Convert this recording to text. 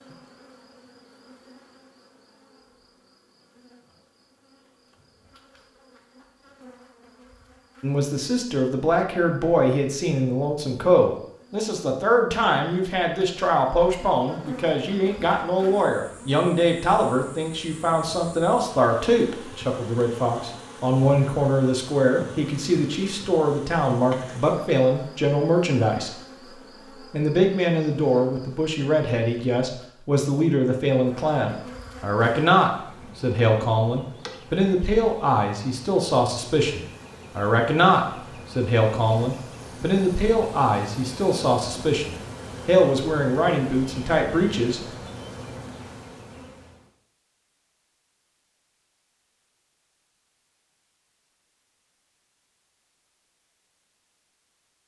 And was the sister of the black-haired boy he had seen in the Lonesome Cove. This is the third time you've had this trial postponed because you ain't got no lawyer. Young Dave Tolliver thinks you found something else there too, chuckled the Red Fox. On one corner of the square, he could see the chief store of the town marked Buck Phelan General Merchandise. And the big man in the door with the bushy red head, he guessed, was the leader of the Phelan clan. I reckon not, said Hale calmly. But in the pale eyes, he still saw suspicion. I reckon not, said Hale calmly. But in the pale eyes, he still saw suspicion. Hale was wearing riding boots and tight breeches,